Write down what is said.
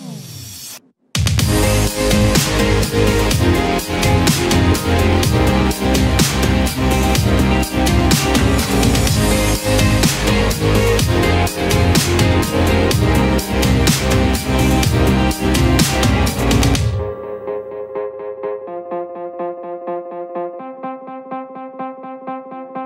(no speech)